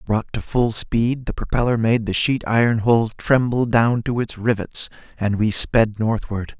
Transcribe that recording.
Brought to full speed, the propeller made the sheet iron hull tremble down to its rivets, and we sped northward.